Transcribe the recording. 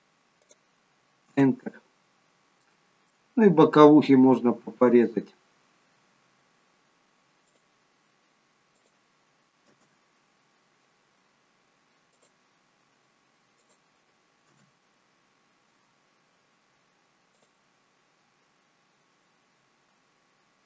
Enter. Ну и боковухи можно порезать.